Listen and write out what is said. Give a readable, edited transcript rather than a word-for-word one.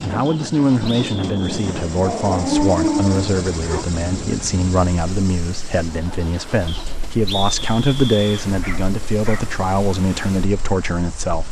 Now with this new information had been received, had Lord Fawn sworn unreservedly that the man he had seen running out of the mews had been Phineas Finn. He had lost count of the days and had begun to feel that the trial was an eternity of torture in itself.